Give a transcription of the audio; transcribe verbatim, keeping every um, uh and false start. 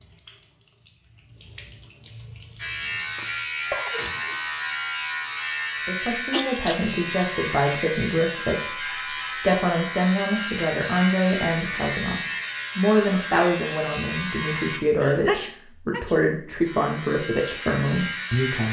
Reflecting on the peasant suggested by Tristan Gristlick, Stepan and Semyon, the driver Andrei, and Kalganov. More than a thousand went on them, Dmitry Fyodorovich, retorted Trifon Borisovich firmly. You can.